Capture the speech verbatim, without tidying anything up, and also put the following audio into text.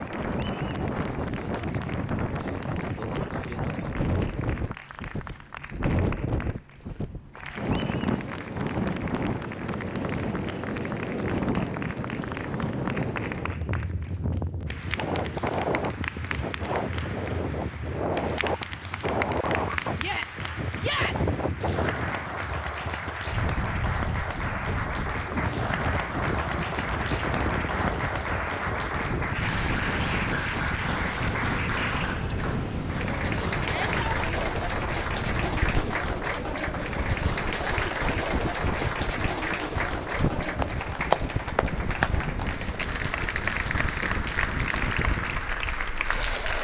Yes! Yes!